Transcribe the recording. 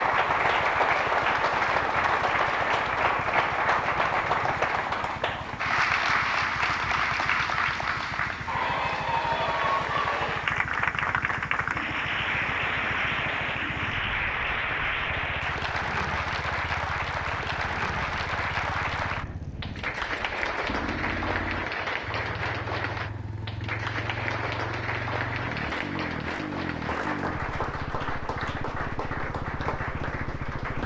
(no speech)